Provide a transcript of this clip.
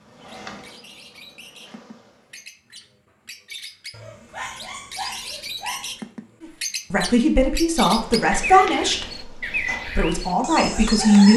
Directly he bit a piece off, the rest vanished. But it was all right because he knew